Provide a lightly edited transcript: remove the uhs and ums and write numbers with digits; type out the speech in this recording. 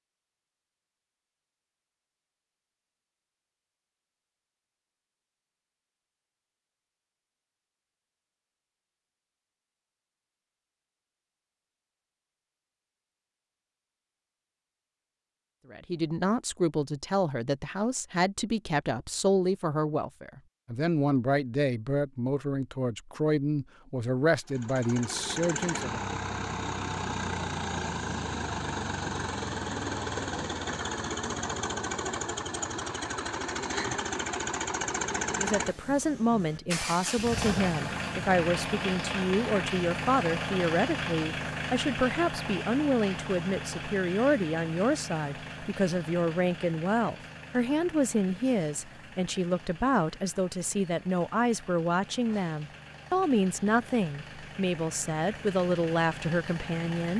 He did not scruple to tell her that the house had to be kept up solely for her welfare. And then one bright day, Bert, motoring towards Croydon, was arrested by the insurgents It is at the present moment impossible to him. If I were speaking to you or to your father theoretically, I should perhaps be unwilling to admit superiority on your side because of your rank and wealth. Her hand was in his, and she looked about as though to see that no eyes were watching them. It all means nothing, Mabel said with a little laugh to her companion.